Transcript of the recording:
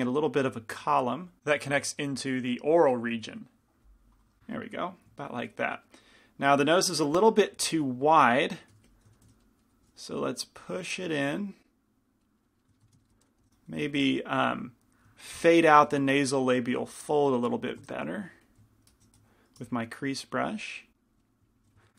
and a little bit of a column that connects into the oral region. There we go, about like that. Now the nose is a little bit too wide, so let's push it in. Maybe fade out the nasolabial fold a little bit better with my crease brush.